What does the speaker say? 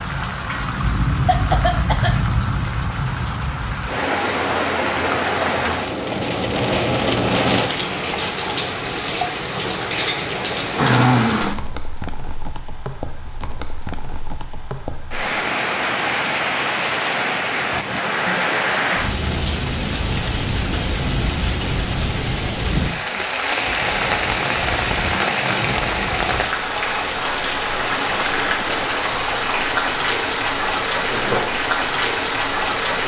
(no speech)